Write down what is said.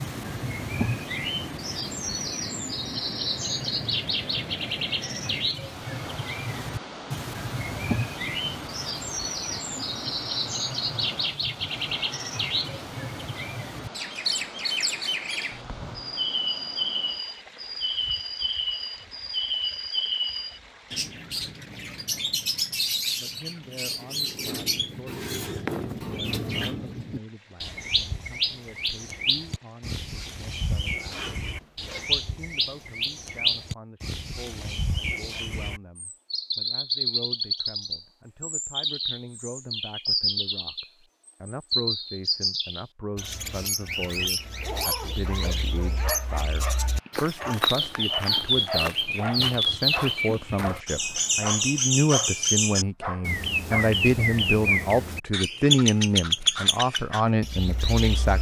They rode, they trembled, until the tide returning drove them back within the rocks. And up rose Jason, and up rose the sons of Boreas, at the bidding of the aged sire. First entrust the attempt to a dove, when ye have sent her forth from the ship. I indeed knew of the sin when he came, and I bid him build an altar to the Thynian nymph, and offer on it an atoning sacrifice.